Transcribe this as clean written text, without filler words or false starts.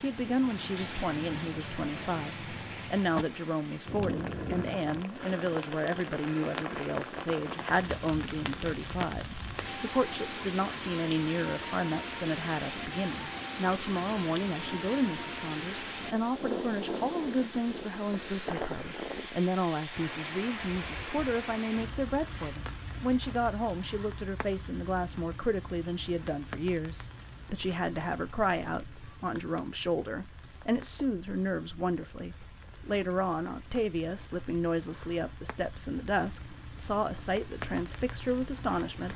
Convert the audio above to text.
He had begun when she was 20 and he was 25, and now that Jerome was 40, and Anne, in a village where everybody knew everybody else's age, had to own to being 35, the courtship did not seem any nearer a climax than it had at the beginning. Now tomorrow morning I shall go to Mrs. Saunders and offer to furnish all the good things for Helen's birthday party, and then I'll ask Mrs. Reeves and Mrs. Porter if I may make their bread for them." When she got home she looked at her face in the glass more critically than she had done for years, but she had to have her cry out on Jerome's shoulder, and it soothed her nerves wonderfully. Later on, Octavia, slipping noiselessly up the steps in the dusk, saw a sight that transfixed her with astonishment.